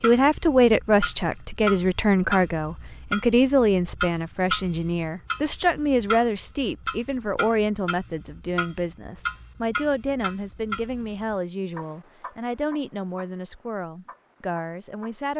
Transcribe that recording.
He would have to wait at Rushchuck to get his return cargo, and could easily inspan a fresh engineer. This struck me as rather steep, even for Oriental methods of doing business. My duodenum has been giving me hell as usual, and I don't eat no more than a squirrel. And we sat